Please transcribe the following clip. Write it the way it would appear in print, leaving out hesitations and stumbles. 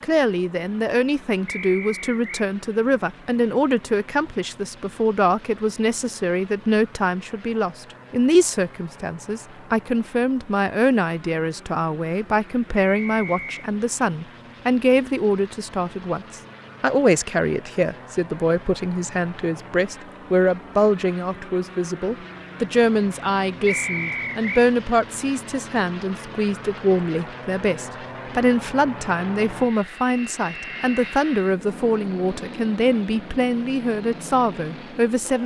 Clearly then, the only thing to do was to return to the river, and in order to accomplish this before dark it was necessary that no time should be lost. In these circumstances, I confirmed my own idea as to our way by comparing my watch and the sun, and gave the order to start at once. "I always carry it here," said the boy, putting his hand to his breast, where a bulging out was visible. The German's eye glistened, and Bonaparte seized his hand and squeezed it warmly, their best. But in flood time they form a fine sight, and the thunder of the falling water can then be plainly heard at Tsavo, over 7